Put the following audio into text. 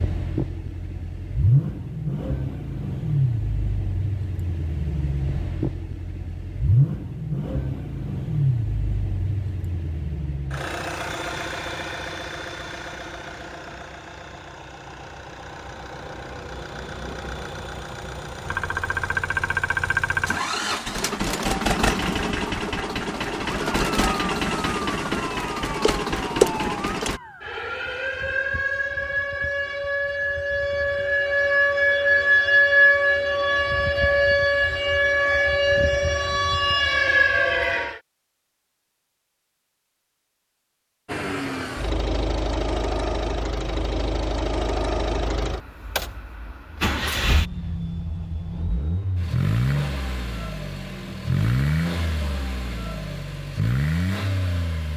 (no speech)